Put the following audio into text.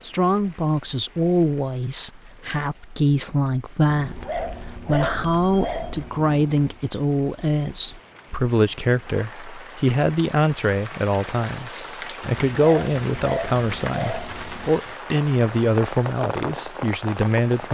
Strong boxers always have keys like that, but how degrading it all is. Privileged character. He had the entree at all times, and could go in without countersign, or any of the other formalities usually demanded from